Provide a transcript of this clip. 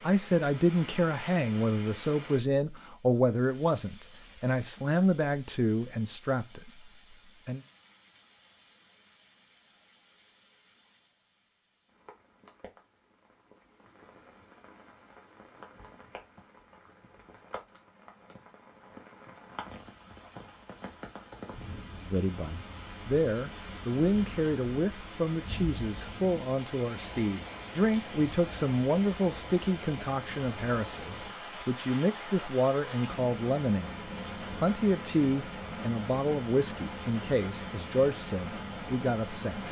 I said I didn't care a hang whether the soap was in or whether it wasn't, and I slammed the bag to and strapped it. And Ready, bud. There, the wind carried a whiff from the cheeses full onto our steed. Drink, we took some wonderful sticky concoction of Harris's, which you mixed with water and called lemonade. Plenty of tea and a bottle of whiskey, in case, as George said, we got upset.